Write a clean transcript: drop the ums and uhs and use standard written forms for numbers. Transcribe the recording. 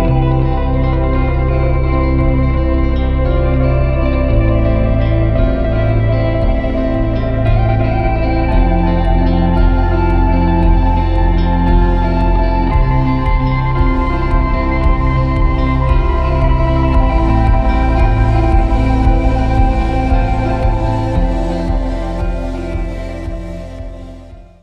(no speech)